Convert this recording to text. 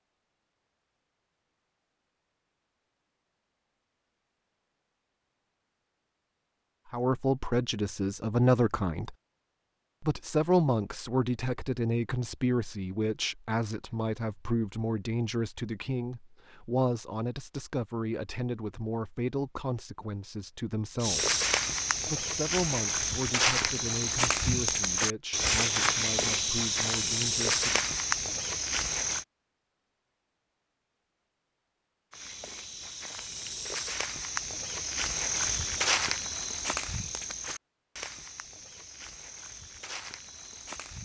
Powerful prejudices of another kind. But several monks were detected in a conspiracy which, as it might have proved more dangerous to the king, was on its discovery attended with more fatal consequences to themselves. But several monks were detected in a conspiracy which, as it might have proved more dangerous to the king.